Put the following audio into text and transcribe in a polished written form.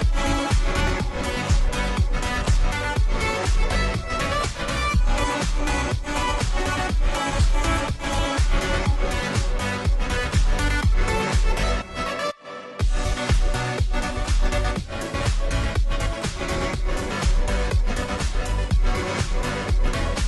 (no speech)